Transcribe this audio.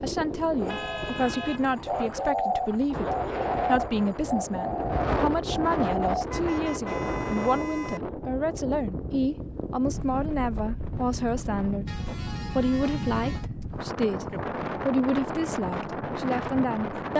I shan't tell you, because you could not be expected to believe it, not being a business man, how much money I lost 2 years ago in one winter by rats alone." He, almost more than ever, was her standard. What he would have liked, she did. What he would have disliked, she left undone.